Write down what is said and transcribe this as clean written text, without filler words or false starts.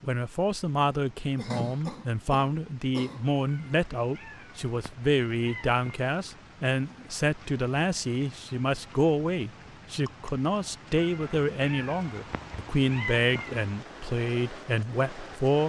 When the foster mother came home and found the moon let out, she was very downcast and said to the lassie she must go away. She could not stay with her any longer. The queen begged and prayed and wept for